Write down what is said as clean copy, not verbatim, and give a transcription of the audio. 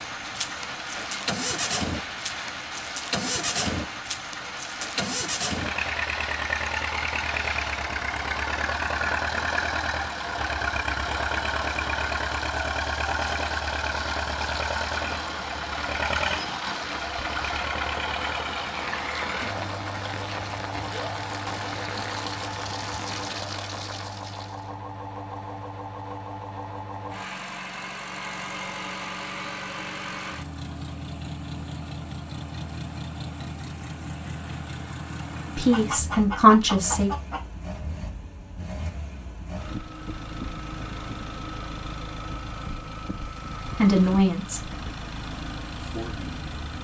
Peace and conscious safety. And annoyance.